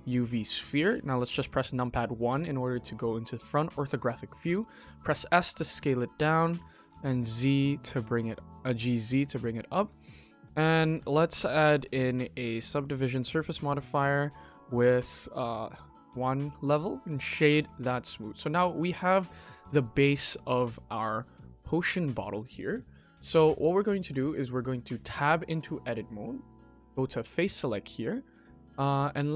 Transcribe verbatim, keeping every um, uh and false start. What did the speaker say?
U V sphere. Now let's just press numpad one in order to go into front orthographic view. Press S to scale it down and Z to bring it, a G Z to bring it up. And let's add in a subdivision surface modifier with uh, one level and shade that smooth. So now we have the base of our potion bottle here. So what we're going to do is we're going to tab into edit mode, go to face select here, uh, and